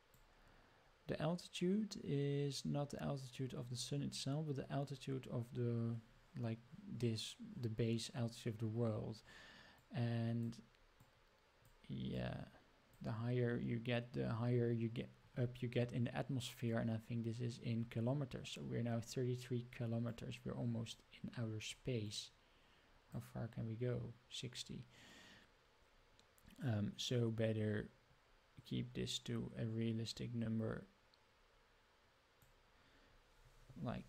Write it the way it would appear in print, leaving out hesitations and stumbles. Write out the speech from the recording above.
The altitude is not the altitude of the sun itself, but the altitude of the the base altitude of the world. And yeah, the higher you get, the higher you get up you get in the atmosphere, and I think this is in kilometers. So we're now 33 kilometers. We're almost in outer space. How far can we go? 60. So better keep this to a realistic number, like